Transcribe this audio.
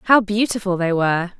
How beautiful they were!